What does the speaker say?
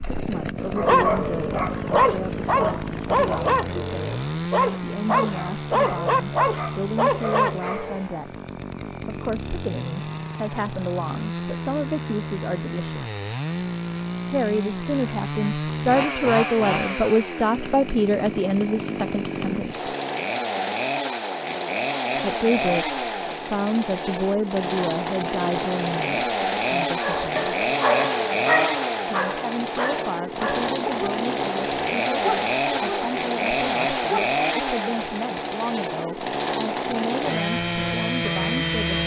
Ma ovviamente the engine lashed to the bottom, building material lashed on deck. Of course, thickening has happened along, but some of its uses are delicious. Harry, the schooner captain, started to write the letter, but was stopped by Peter at the end of the second sentence. At daybreak, found that the boy Bagua had died during the night and disappeared. Having so far completed the building of the temple of Aphrodite, which had been commenced long ago, as to enable them to perform divine service